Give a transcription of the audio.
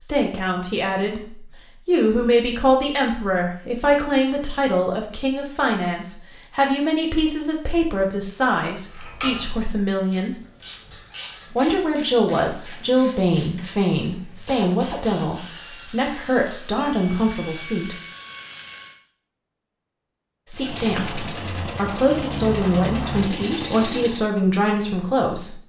"Stay, Count," he added. "You who may be called the Emperor, if I claim the title of King of Finance, have you many pieces of paper of this size, each worth $1 million?" Wonder where Jill was. Jill Fane. Sane, what the devil? Neck hurts, darned uncomfortable seat. Seat damp. Are clothes absorbing wetness from seat, or seat absorbing dryness from clothes?